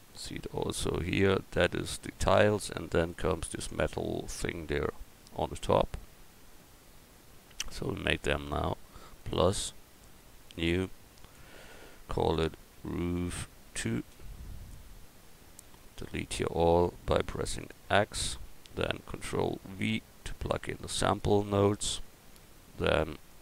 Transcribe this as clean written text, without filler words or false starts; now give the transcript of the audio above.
See it also here, that is the tiles, and then comes this metal thing there on the top. So we make them now plus new, call it roof 2, delete here all by pressing X, then Control V to plug in the sample nodes, then